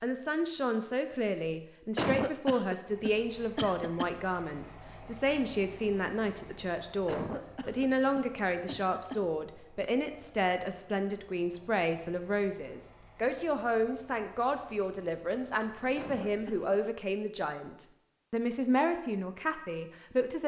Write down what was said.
And the sun shone so clearly, and straight before her stood the angel of God in white garments, the same she had seen that night at the church door. But he no longer carried the sharp sword, but in its stead a splendid green spray full of roses. Go to your homes, thank God for your deliverance, and pray for him who overcame the giant. Neither Mrs. Merrithew nor Cathy looked as